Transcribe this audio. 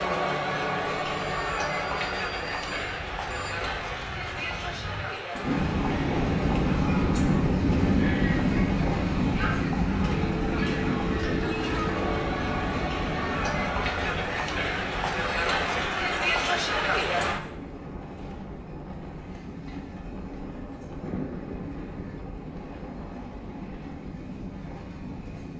(no speech)